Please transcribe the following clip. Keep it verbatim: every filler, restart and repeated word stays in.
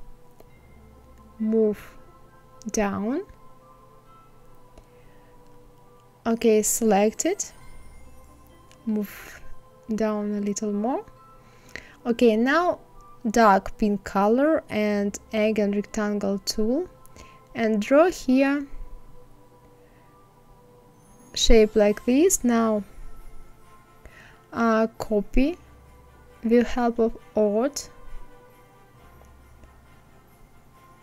move down. Okay, select it, move down a little more. Okay, now dark pink color and egg and rectangle tool, and draw here shape like this. Now uh, copy with help of Alt